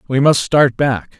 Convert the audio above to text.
We must start back.